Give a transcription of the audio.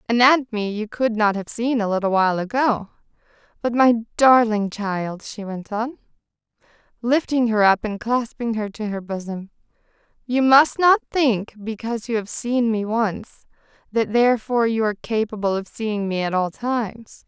An ant-me you could not have seen a little while ago. But my darling child," she went on, lifting her up and clasping her to her bosom, "you must not think, because you have seen me once, that therefore you are capable of seeing me at all times.